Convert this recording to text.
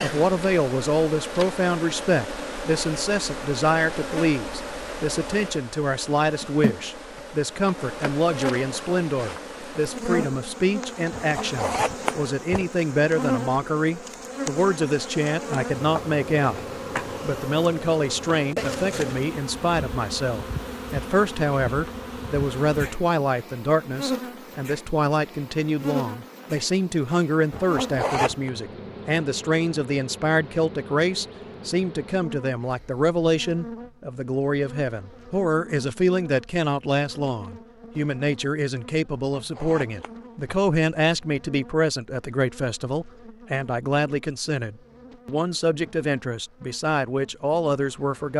Of what avail was all this profound respect, this incessant desire to please, this attention to our slightest wish, this comfort and luxury and splendor, this freedom of speech and action? Was it anything better than a mockery? The words of this chant I could not make out, but the melancholy strain affected me in spite of myself. At first, however, there was rather twilight than darkness, and this twilight continued long. They seemed to hunger and thirst after this music, and the strains of the inspired Celtic race seemed to come to them like the revelation of the glory of heaven. Horror is a feeling that cannot last long. Human nature is incapable of supporting it. The Kohen asked me to be present at the great festival, and I gladly consented. One subject of interest, beside which all others were forgotten.